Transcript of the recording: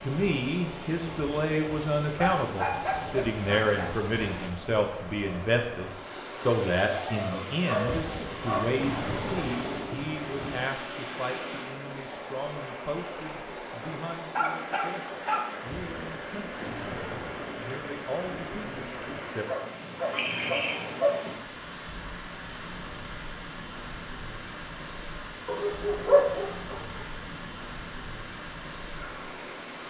To me, his delay was unaccountable, sitting there and permitting himself to be invested, so that, in the end, to raise the siege he would have to fight the enemy strongly posted behind Fort Stewart. We were in a country where nearly all the people, except